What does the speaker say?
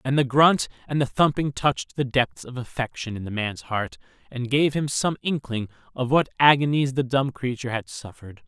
And the grunt and the thumping touched the depths of affection in the man's heart, and gave him some inkling of what agonies the dumb creature had suffered.